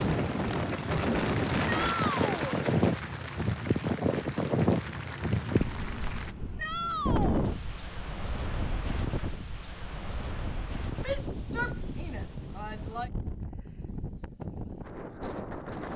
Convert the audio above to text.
Mr. Penis, I'd like